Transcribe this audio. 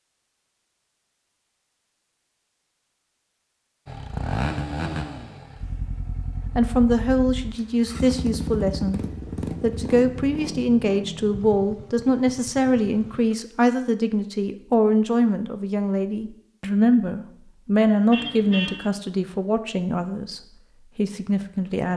And from the whole she deduced this useful lesson, that to go previously engaged to a ball does not necessarily increase either the dignity or enjoyment of a young lady. Remember, men are not given into custody for watching others, he significantly added.